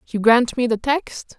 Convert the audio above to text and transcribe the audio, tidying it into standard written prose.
You grant me the text?